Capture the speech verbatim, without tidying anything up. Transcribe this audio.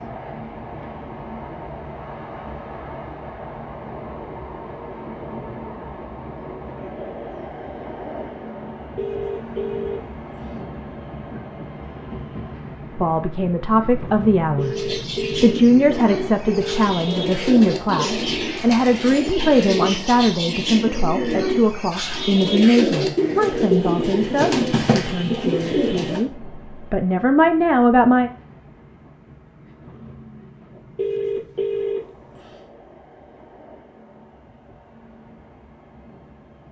Ball became the topic of the hour. The juniors had accepted the challenge of the senior class and had agreed to play them on Saturday, December twelfth at two o'clock in the gymnasium. My friends all think so, returned Julia sweetly. But never mind now about my...